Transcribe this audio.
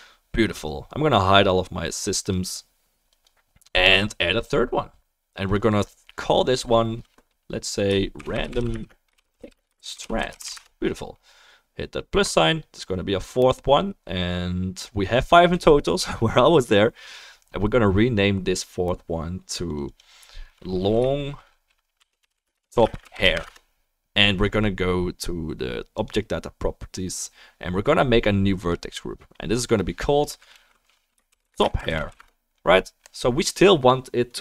Beautiful. I'm going to hide all of my systems and add a third one. And we're going to call this one, let's say, random strands. Beautiful. Hit that plus sign. There's going to be a fourth one. And we have 5 in total, so we're almost there. And we're going to rename this fourth one to long top hair. And we're going to go to the object data properties. And we're going to make a new vertex group. And this is going to be called top hair. Right? So we still want it